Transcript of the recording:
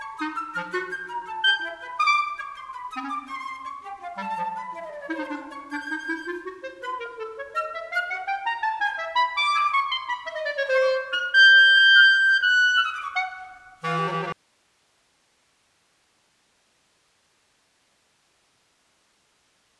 (no speech)